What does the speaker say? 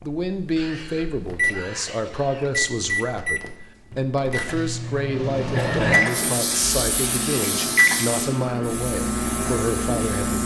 The wind being favorable to us, our progress was rapid, and by the first gray light of dawn we caught sight of the village not a mile away, where her father had